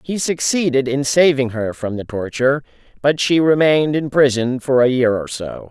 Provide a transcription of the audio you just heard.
He succeeded in saving her from the torture, but she remained in prison for a year or so.